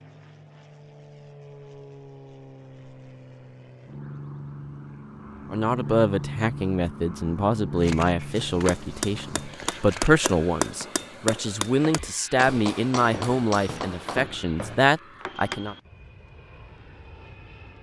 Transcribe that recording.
are not above attacking methods and possibly my official reputation, but personal ones. Wretches willing to stab me in my home life and affections that I cannot